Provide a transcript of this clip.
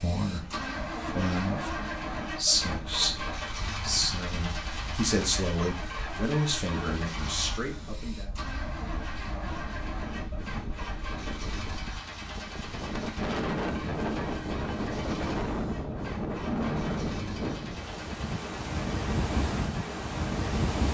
4, 5, 6, 7, he said slowly, running his finger and looking straight up and down.